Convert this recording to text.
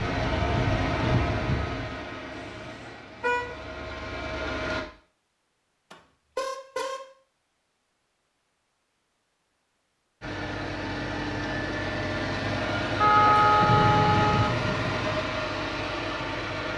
(no speech)